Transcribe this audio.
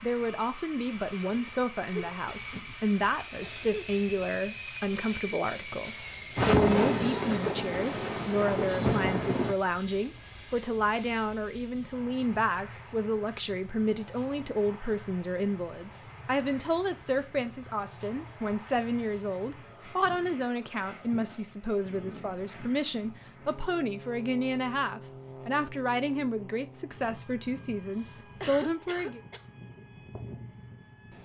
There would often be but one sofa in the house, and that a stiff, angular, uncomfortable article. There were no deep easy chairs, nor other appliances for lounging, for to lie down or even to lean back was a luxury permitted only to old persons or invalids. I have been told that Sir Francis Austen, when 7 years old, bought on his own account, it must be supposed with his father's permission, a pony for £1.50 guineas, and after riding him with great success for 2 seasons, sold him for